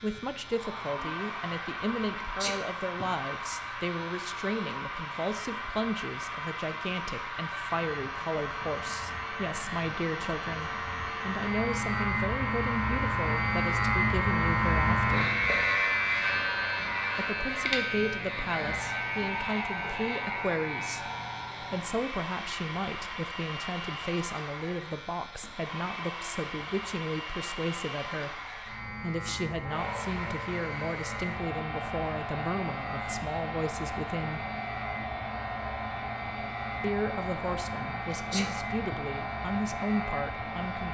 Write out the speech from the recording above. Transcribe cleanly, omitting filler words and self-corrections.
With much difficulty, and at the imminent peril of their lives, they were restraining the convulsive plunges of a gigantic and fiery-colored horse. "Yes, my dear children, and I know something very good and beautiful that is to be given you hereafter." At the principal gate of the palace he encountered 3 equerries, and so perhaps she might, if the enchanted face on the lid of the box had not looked so bewitchingly persuasive at her, and if she had not seemed to hear more distinctly than before the murmur of small voices within. Fear of the horseman was indisputably, on his own part, uncontrollable.